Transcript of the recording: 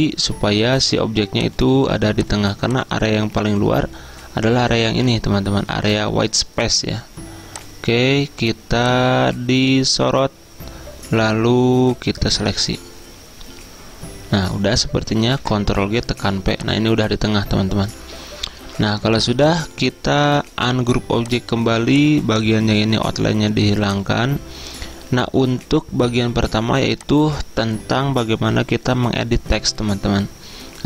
supaya si objeknya itu ada di tengah, karena area yang paling luar adalah area yang ini teman-teman, area white space ya. Oke, kita disorot lalu kita seleksi. Nah, udah sepertinya, Ctrl G tekan P. Nah, ini udah di tengah teman-teman. Nah, kalau sudah, kita ungroup objek kembali, bagian yang ini outline-nya dihilangkan. Nah, untuk bagian pertama yaitu tentang bagaimana kita mengedit teks teman-teman.